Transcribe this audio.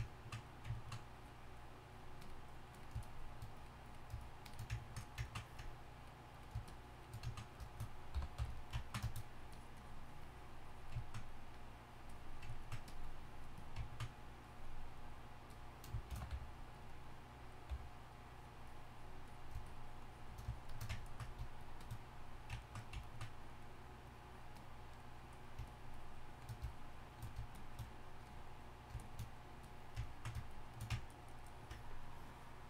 (no speech)